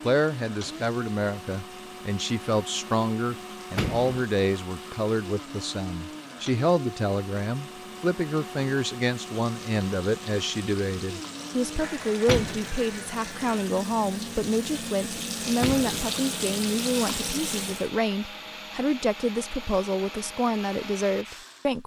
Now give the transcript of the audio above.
Claire had discovered America, and she felt stronger, and all her days were colored with the sun. She held the telegram, flipping her fingers against one end of it as she debated. He was perfectly willing to be paid his half-crown and go home, but Major Flint, remembering that Puffy's game usually went to pieces if it rained, had rejected this proposal with the scorn that it deserved. Frank